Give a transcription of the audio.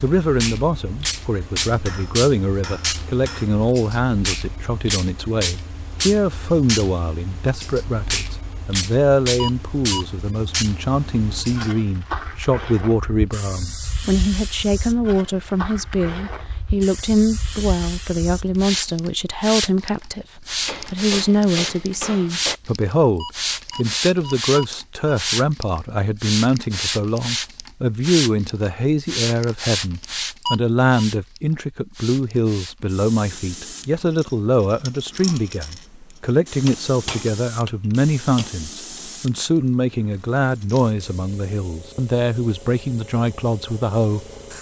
The river in the bottom, for it was rapidly growing a river, collecting on all hands as it trotted on its way, here foamed a while in desperate rapids, and there lay in pools of the most enchanting sea green, shot with watery brown. When he had shaken the water from his beard, he looked in the well for the ugly monster which had held him captive, but he was nowhere to be seen. For behold, instead of the gross turf rampart I had been mounting for so long, a view into the hazy air of heaven, and a land of intricate blue hills below my feet. Yet a little lower, and a stream began, collecting itself together out of many fountains, and soon making a glad noise among the hills. And there, who was breaking the dry clods with a hoe,